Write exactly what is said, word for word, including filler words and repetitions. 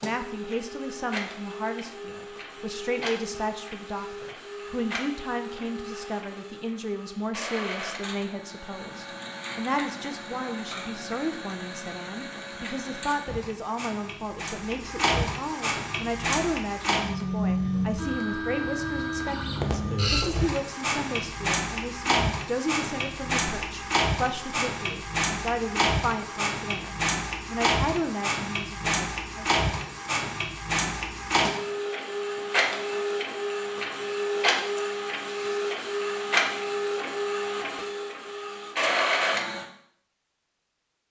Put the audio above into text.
Matthew, hastily summoned from the harvest field, was straightway dispatched for the doctor, who in due time came to discover that the injury was more serious than they had supposed. "And that is just why you should be sorry for me," said Anne, "because the thought that it is all my own fault is what makes it so hard. When I try to imagine him as a boy, I see him with great whiskers and spectacles, just as he looks in Sunday school, and this morning Josie descended from her perch, flushed with victory, and darted a defiant glance at Anne. When I try to imagine him as a boy, I